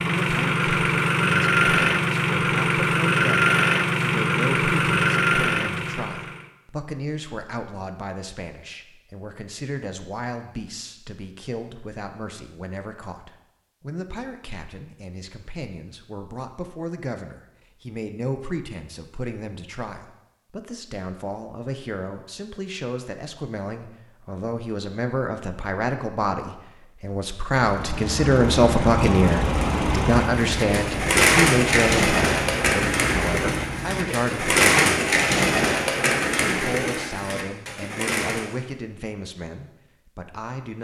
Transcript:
Buccaneers were outlawed by the Spanish and were considered as wild beasts to be killed without mercy whenever caught. When the pirate captain and his companions were brought before the governor, he made no pretense of putting them to trial. But this downfall of a hero simply shows that Esquemeling, although he was a member of the piratical body and was proud to consider himself a buccaneer, did not understand the true nature of the matter. However, I regard it as Saladin and many other wicked and famous men, but I do not